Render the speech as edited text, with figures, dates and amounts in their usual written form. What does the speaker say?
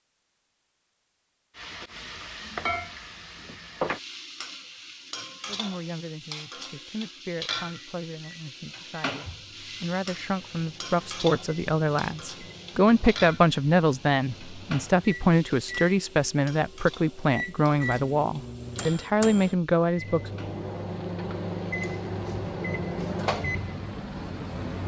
Furthermore, younger than he, his timid spirit found pleasure in ancient society, and rather shrunk from the rough sports of the elder lads. "Go and pick that bunch of nettles, then," and Stuffy pointed to a sturdy specimen of that prickly plant growing by the wall. It entirely made him go at his books.